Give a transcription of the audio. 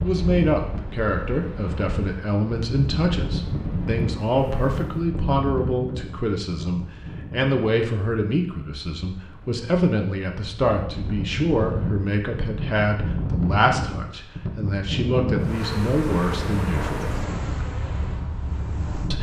It was made up character of definite elements and touches, things all perfectly ponderable to criticism, and the way for her to meet criticism was evidently at the start to be sure her makeup had had the last touch and that she looked at least no worse than usual.